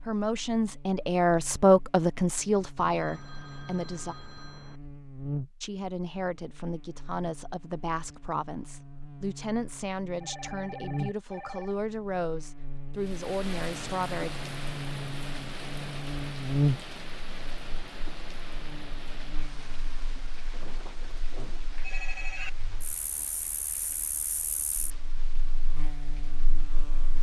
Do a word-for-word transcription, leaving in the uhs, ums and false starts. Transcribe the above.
Her motions and air spoke of the concealed fire and the desire she had inherited from the Gitanas of the Basque province. Lieutenant Sandridge turned a beautiful couleur de rose through his ordinary strawberry.